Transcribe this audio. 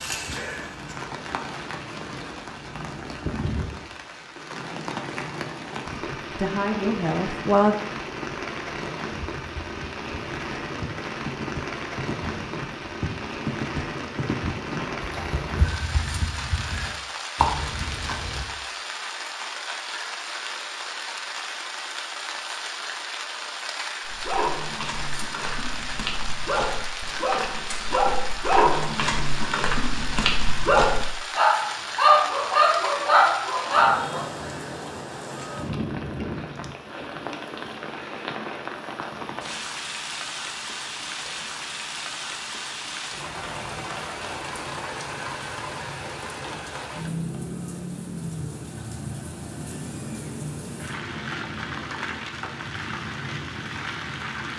To hide your health while